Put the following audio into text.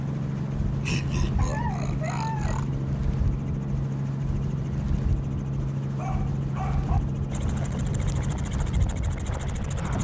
(no speech)